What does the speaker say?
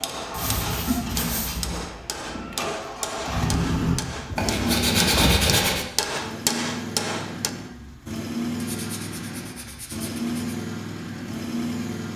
(no speech)